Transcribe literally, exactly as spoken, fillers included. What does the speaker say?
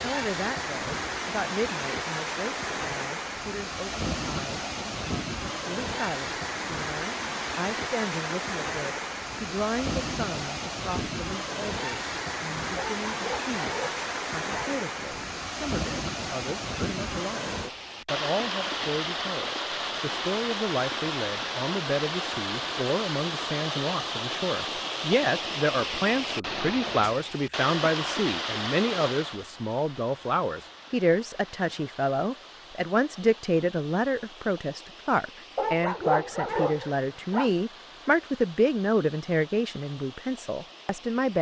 However, that day, about midnight, in the great sky, Peter's opened his eyes. He was silent, you know, I standing looking at her, to blind the sun to cross the loose edges, and beginning to see, contemplatively. Some of it, others very much alive, but all have a story to tell us. The story of the life they led on the bed of the sea or among the sands and rocks of the shore. Yet, there are plants with pretty flowers to be found by the sea, and many others with small, dull flowers. Peters, a touchy fellow, at once dictated a letter of protest to Clark, and Clark sent Peters' letter to me, marked with a big note of interrogation in blue pencil, just in my bed.